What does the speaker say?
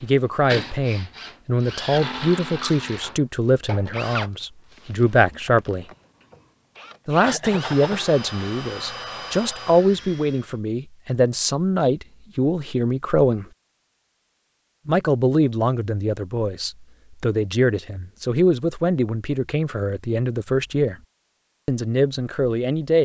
He gave a cry of pain, and when the tall, beautiful creature stooped to lift him in her arms, he drew back sharply. The last thing he ever said to me was, "Just always be waiting for me, and then some night you will hear me crowing." Michael believed longer than the other boys, though they jeered at him, so he was with Wendy when Peter came for her at the end of the first year. "To Nibs and Curly any day,"